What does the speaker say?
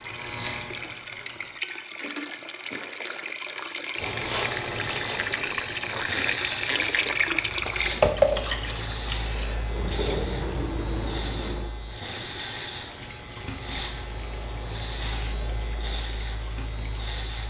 (no speech)